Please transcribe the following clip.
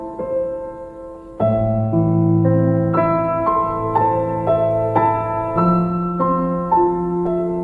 (no speech)